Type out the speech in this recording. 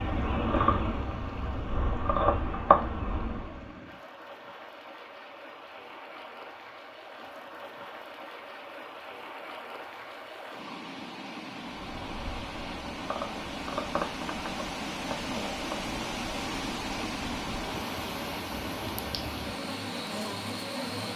(no speech)